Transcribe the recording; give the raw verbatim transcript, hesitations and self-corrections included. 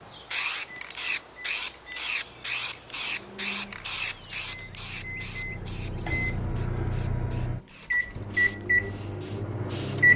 (no speech)